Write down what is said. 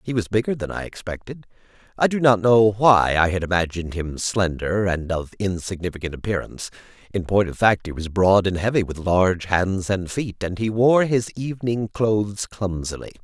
He was bigger than I expected. I do not know why I had imagined him slender and of insignificant appearance. In point of fact, he was broad and heavy, with large hands and feet, and he wore his evening clothes clumsily.